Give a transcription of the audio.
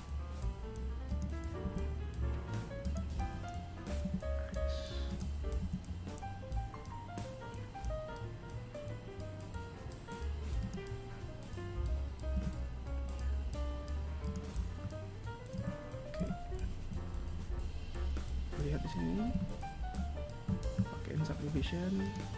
Lihat di sini pakai subdivision